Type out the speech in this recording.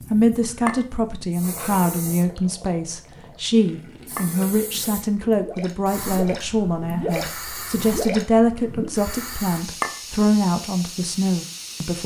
Amid the scattered property and the crowd in the open space, she, in her rich satin cloak with a bright lilac shawl on her head, suggested a delicate exotic plant thrown out onto the snow.